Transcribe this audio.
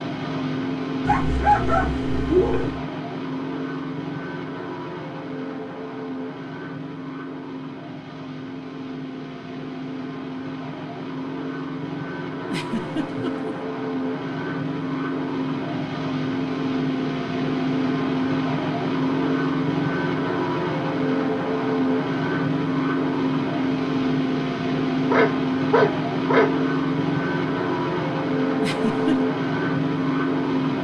(no speech)